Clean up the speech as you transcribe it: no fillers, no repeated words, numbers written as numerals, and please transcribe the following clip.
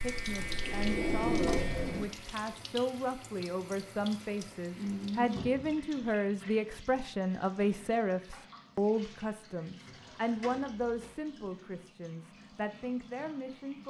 Sickness and sorrow, which passed so roughly over some faces, had given to hers the expression of a seraph's old customs, and one of those simple Christians that think their mission